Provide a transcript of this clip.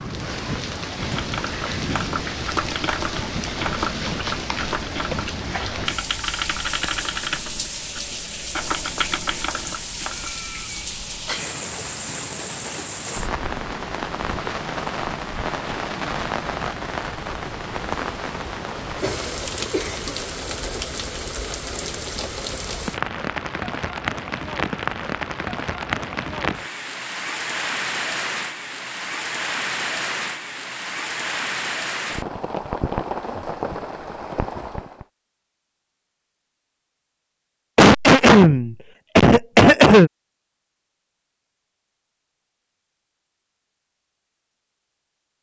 (no speech)